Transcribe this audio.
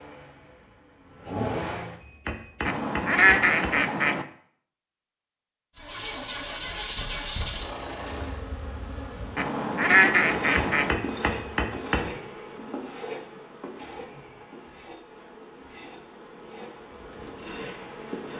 (no speech)